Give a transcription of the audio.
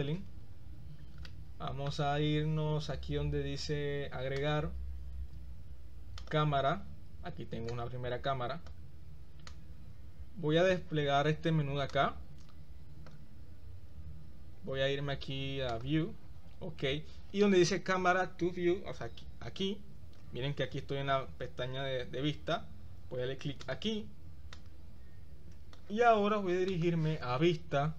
Vamos a irnos aquí donde dice agregar cámara. Aquí tengo una primera cámara. Voy a desplegar este menú de acá. Voy a irme aquí a View. Ok. Y donde dice cámara to View, o sea, aquí. Miren que aquí estoy en la pestaña de vista. Voy a darle clic aquí. Y ahora voy a dirigirme a vista.